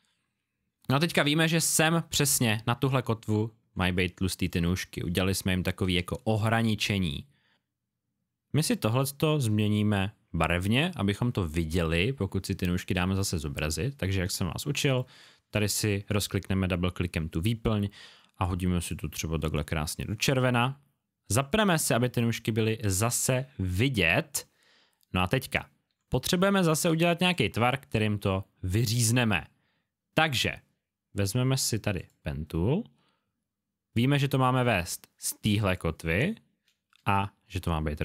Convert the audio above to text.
No a teďka víme, že sem přesně na tuhle kotvu mají být tlustý ty nůžky. Udělali jsme jim takový jako ohraničení. My si tohleto změníme barevně, abychom to viděli, pokud si ty nůžky dáme zase zobrazit. Takže jak jsem vás učil, tady si rozklikneme double klikem tu výplň a hodíme si tu třeba takhle krásně do červena. Zapneme se, aby ty nůžky byly zase vidět. No a teďka potřebujeme zase udělat nějaký tvar, kterým to vyřízneme. Takže vezmeme si tady pen tool. Víme, že to máme vést z téhle kotvy a že to má být